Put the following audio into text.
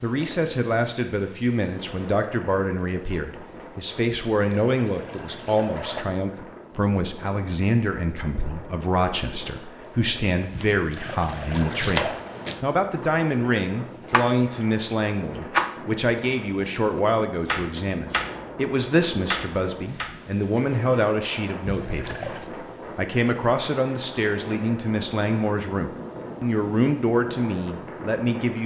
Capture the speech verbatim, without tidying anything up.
The recess had lasted but a few minutes when Doctor Barton reappeared. His face wore a knowing look that was almost triumphant. Firm was Alexander and Company of Rochester, who stand very high in the trade. Now about the diamond ring belonging to Miss Langmore, which I gave you a short while ago to examine. It was this, Mister Busby, and the woman held out a sheet of notepaper. I came across it on the stairs leading to Miss Langmore's room. Your room door to me, let me give you